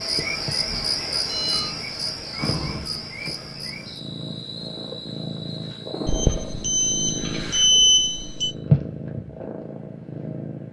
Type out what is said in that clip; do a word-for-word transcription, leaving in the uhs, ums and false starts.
(no speech)